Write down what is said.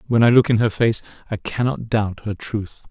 When I look in her face, I cannot doubt her truth.